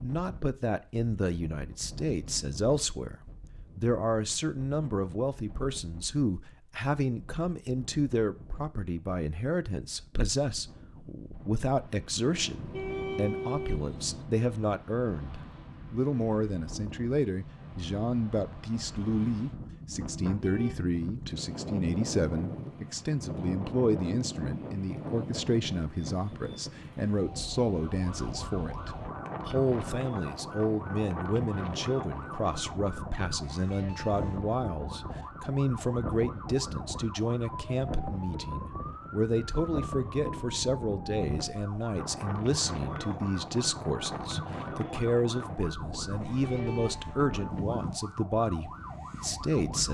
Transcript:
not put that in the United States as elsewhere. There are a certain number of wealthy persons who, having come into their property by inheritance, possess, without exertion and opulence they have not earned. Little more than a century later, Jean-Baptiste Lully, 1633 to 1687, extensively employed the instrument in the orchestration of his operas and wrote solo dances for it. Whole families, old men, women, and children cross rough passes and untrodden wilds, coming from a great distance to join a camp meeting, where they totally forget for several days and nights in listening to these discourses, the cares of business, and even the most urgent wants of the body. States